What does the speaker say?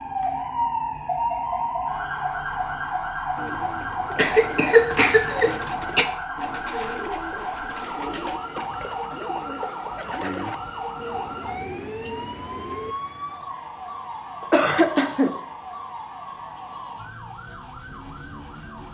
(no speech)